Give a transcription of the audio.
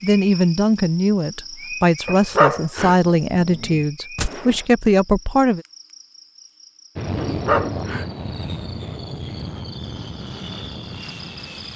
Then even Duncan knew it, by its restless and sidling attitudes, which kept the upper part of it.